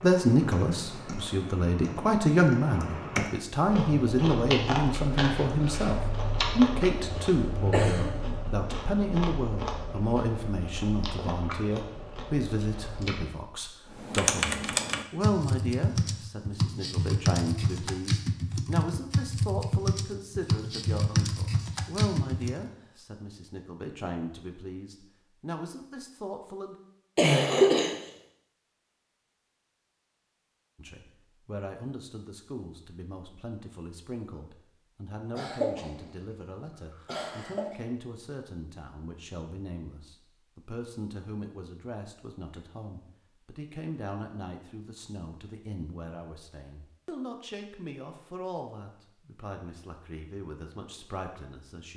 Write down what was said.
There's Nicholas, pursued the lady, quite a young man. It's time he was in the way of doing something for himself. And Kate too, poor girl, without a penny in the world. For more information or to volunteer, please visit LibriVox.org. Well, my dear, said Mrs. Nickleby, trying to be pleased. Now, isn't this thoughtful and considerate of your uncle? Well, my dear, said Mrs. Nickleby, trying to be pleased. Now, isn't this thoughtful and... where I understood the schools to be most plentifully sprinkled, and had no occasion to deliver a letter until I came to a certain town which shall be nameless. The person to whom it was addressed was not at home, but he came down at night through the snow to the inn where I was staying. "You'll not shake me off for all that," replied Miss La Creevy with as much sprightliness as she